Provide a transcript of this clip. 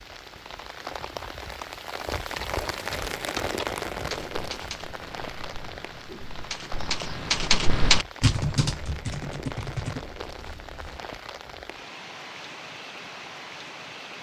(no speech)